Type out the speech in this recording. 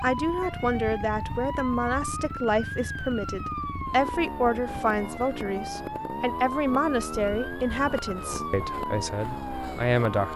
I do not wonder that where the monastic life is permitted, every order finds votaries, and every monastery inhabitants. Right, I said. I am a doctor.